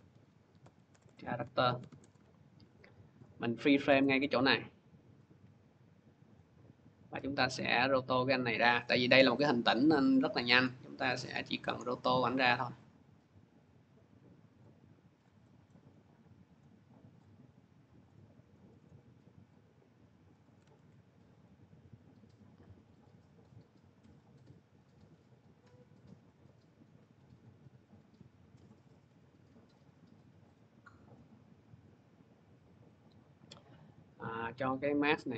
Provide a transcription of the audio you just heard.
character. Mình freeframe ngay cái chỗ này. Và chúng ta sẽ roto cái anh này ra. Tại vì đây là một cái hình tĩnh nên rất là nhanh. Chúng ta sẽ chỉ cần roto ảnh ra thôi. Cho cái mask này